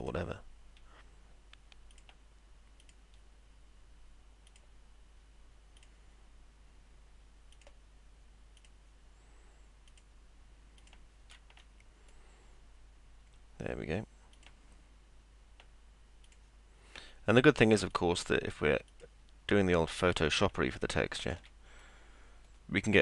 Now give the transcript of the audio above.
or whatever. There we go. And the good thing is, of course, that if we're doing the old Photoshoppery for the texture, we can get